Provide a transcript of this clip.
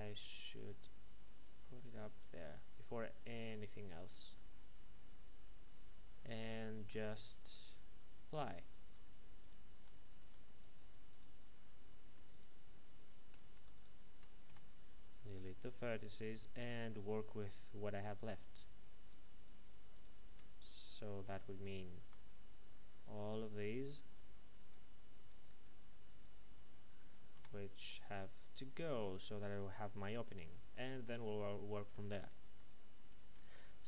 I should put it up there before anything else and just apply. Delete the vertices and work with what I have left. So that would mean all of these, which have to go so that I will have my opening, and then we'll work from there.